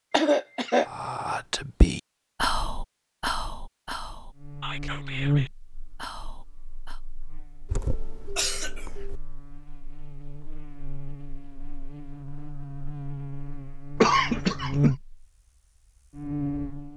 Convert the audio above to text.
To be. Oh. I can hear it. Oh.